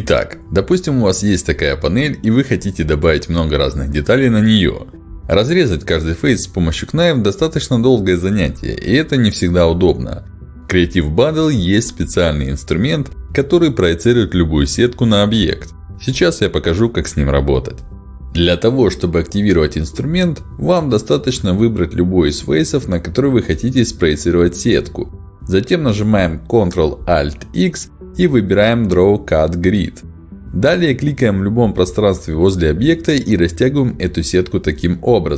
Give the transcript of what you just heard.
Итак, допустим, у вас есть такая панель, и вы хотите добавить много разных деталей на нее. Разрезать каждый фейс с помощью Knife достаточно долгое занятие, и это не всегда удобно. В Creative Bundle есть специальный инструмент, который проецирует любую сетку на объект. Сейчас я покажу, как с ним работать. Для того, чтобы активировать инструмент, вам достаточно выбрать любой из фейсов, на который вы хотите спроецировать сетку. Затем нажимаем Ctrl-Alt-X и выбираем Draw Cut Grid. Далее кликаем в любом пространстве возле объекта и растягиваем эту сетку таким образом.